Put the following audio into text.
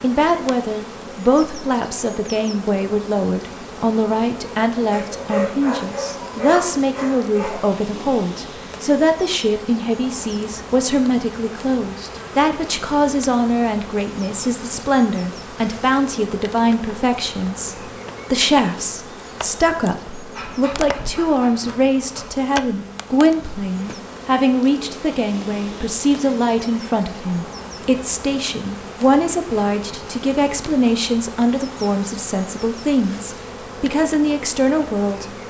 In bad weather, both flaps of the gangway were lowered, on the right and left on hinges, thus making a roof over the hold, so that the ship in heavy seas was hermetically closed. That which causes honor and greatness is the splendor and bounty of the divine perfections. The shafts, stuck up, looked like 2 arms raised to heaven. Gwynplaine, having reached the gangway, perceives a light in front of him. Its station, one is obliged to give explanations under the forms of sensible things, because in the external world